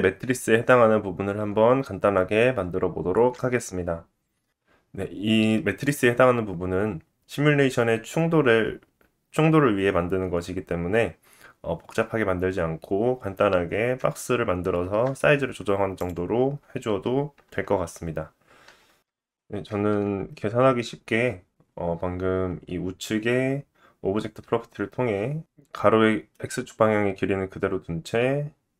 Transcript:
매트리스에 해당하는 부분을 한번 간단하게 만들어 보도록 하겠습니다. 네, 이 매트리스에 해당하는 부분은 시뮬레이션의 충돌을 위해 만드는 것이기 때문에 복잡하게 만들지 않고 간단하게 박스를 만들어서 사이즈를 조정하는 정도로 해주어도 될 것 같습니다. 네, 저는 계산하기 쉽게 방금 이 우측에 오브젝트 프로퍼티를 통해 가로의 X축 방향의 길이는 그대로 둔 채